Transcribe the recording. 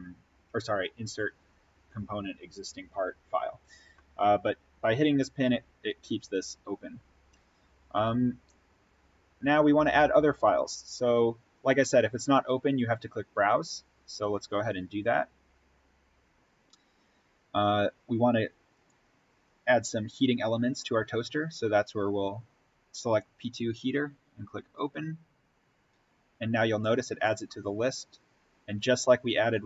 insert component existing part file. But by hitting this pin, it keeps this open. Now we want to add other files. So like I said, if it's not open, you have to click Browse. So let's go ahead and do that. We want to add some heating elements to our toaster. So that's where we'll select P2 heater and click Open. And now you'll notice it adds it to the list. And just like we added